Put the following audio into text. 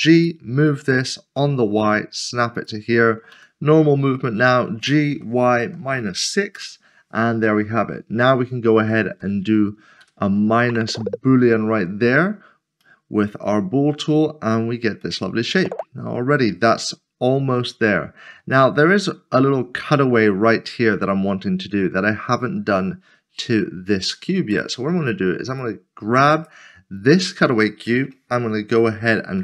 G, move this on the Y, snap it to here. Normal movement now, G, Y, -6. And there we have it. Now we can go ahead and do a minus Boolean right there with our bool tool, and we get this lovely shape. Now already that's almost there. Now there is a little cutaway right here that I'm wanting to do that I haven't done to this cube yet. So what I'm going to do is I'm going to grab this cutaway cube, I'm going to go ahead and